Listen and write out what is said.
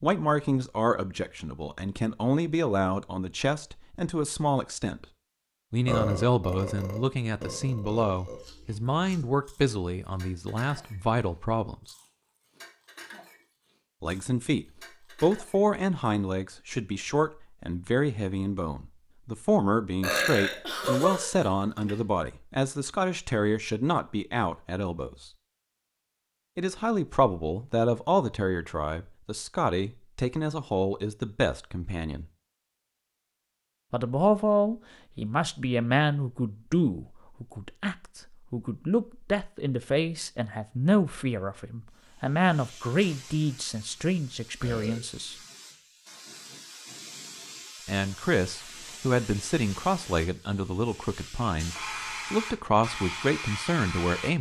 White markings are objectionable and can only be allowed on the chest and to a small extent. Leaning on his elbows and looking at the scene below, his mind worked busily on these last vital problems. Legs and feet. Both fore and hind legs should be short and very heavy in bone, the former being straight and well set on under the body, as the Scottish Terrier should not be out at elbows. It is highly probable that of all the Terrier tribe, the Scottie, taken as a whole, is the best companion. But above all, he must be a man who could do, who could act, who could look death in the face and have no fear of him. A man of great deeds and strange experiences. And Chris, who had been sitting cross-legged under the little crooked pine, looked across with great concern to where Amos